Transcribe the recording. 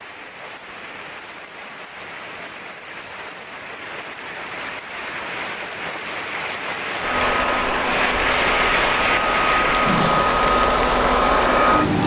(no speech)